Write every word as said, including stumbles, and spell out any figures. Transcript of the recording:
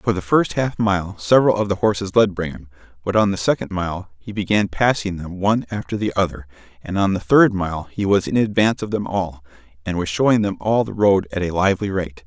For the first half mile, several of the horses led Brigham, but on the second mile he began passing them one after the other, and on the third mile he was in advance of them all, and was showing them all the road at a lively rate.